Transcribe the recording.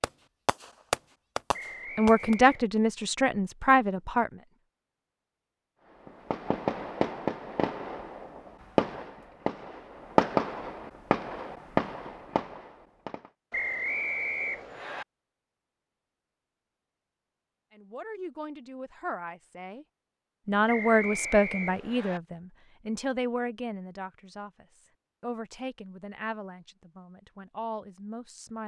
and were conducted to Mr. Stretton's private apartment. And what are you going to do with her, I say? Not a word was spoken by either of them until they were again in the doctor's office, overtaken with an avalanche at the moment when all is most smiling.